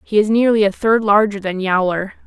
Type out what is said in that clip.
He is nearly a third larger than Yowler.